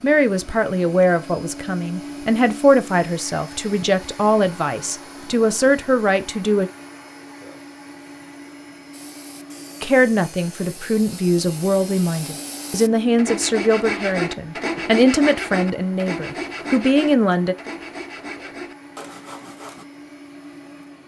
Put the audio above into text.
Mary was partly aware of what was coming, and had fortified herself to reject all advice, to assert her right to do it, cared nothing for the prudent views of worldly minded. It was in the hands of Sir Gilbert Harrington, an intimate friend and neighbour, who being in London,